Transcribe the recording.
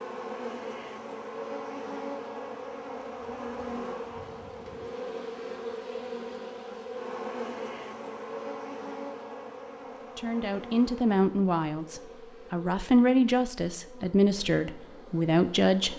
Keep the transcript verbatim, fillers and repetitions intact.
Turned out into the mountain wilds, a rough and ready justice administered without judge,